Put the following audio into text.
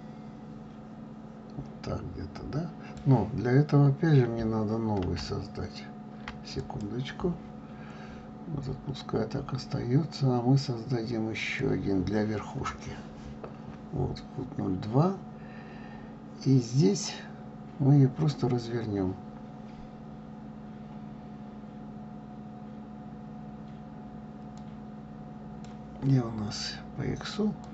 Вот так где-то, да? Но для этого опять же мне надо новый создать. Секундочку. Вот это пускай так остается, а мы создадим еще один для верхушки. Вот 0,2. И здесь мы ее просто развернем. Где у нас по X?